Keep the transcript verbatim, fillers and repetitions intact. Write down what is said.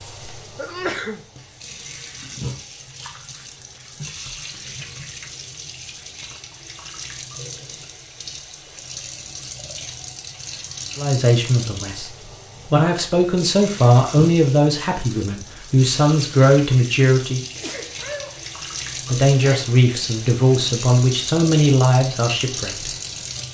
Realization of the West. But I have spoken so far only of those happy women whose sons grow to maturity, the dangerous reefs of divorce upon which so many lives are shipwrecked.